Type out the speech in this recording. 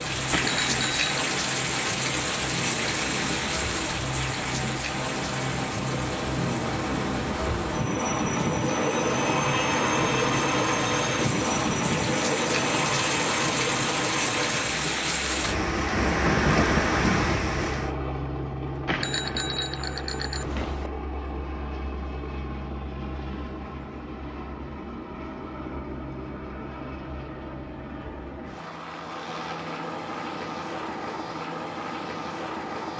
(no speech)